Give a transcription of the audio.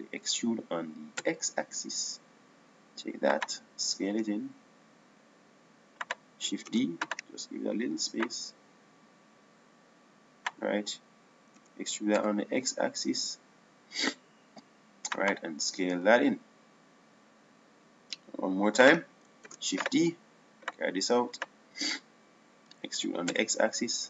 extrude on the x-axis. Take that, scale it in, Shift D, just give it a little space. Right, extrude that on the x-axis. Right, and scale that in. One more time, Shift D, carry this out, extrude on the x-axis,